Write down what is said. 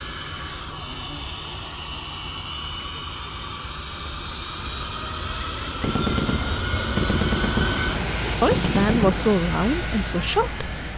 Voice man was so round and so short